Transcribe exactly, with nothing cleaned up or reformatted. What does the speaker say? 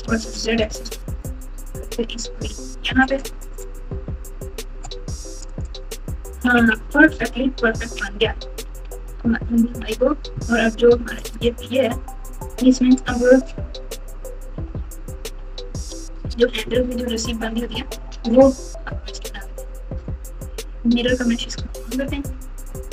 और Z axis फिर इसको यहाँ पे हाँ परफेक्टली परफेक्ट बन गया हमारे को। और अब जो हमारा ये ये है इसमें अब जो हैंडल में जो रसीद बंदी होती है वो मिरर का मैच इसको ऑन करते हैं।